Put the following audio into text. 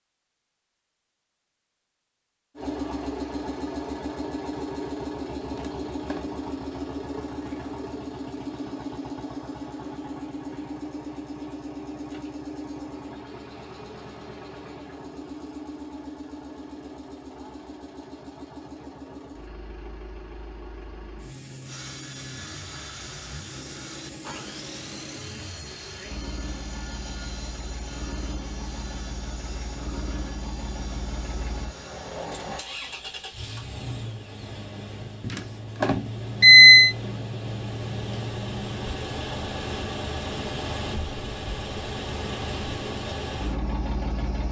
(no speech)